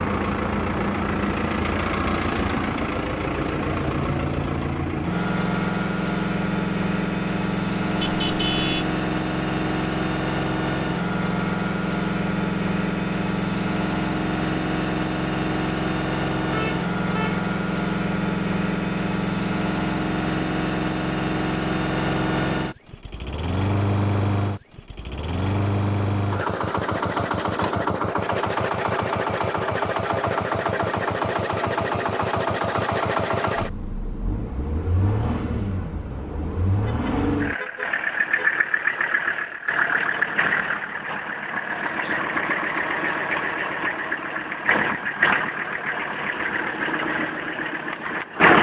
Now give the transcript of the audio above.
(no speech)